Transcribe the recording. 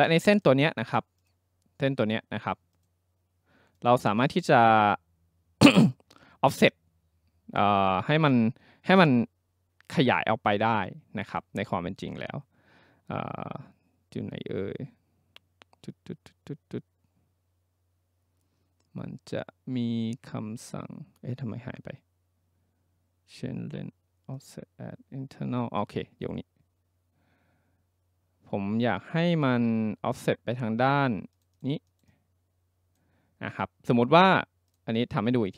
และในเส้นตัวนี้นะครับเส้นตัวนี้นะครับเราสามารถที่จะ offset ให้มันขยายออกไปได้นะครับในความเป็นจริงแล้วจุดไหนเอ่ยจุดมันจะมีคำสั่งทำไมหายไป change length offset at internal โอเคอยู่นี้ผมอยากให้มัน offset ไปทางด้านนี้นะครับสมมติว่าอันนี้ทำให้ดูอีก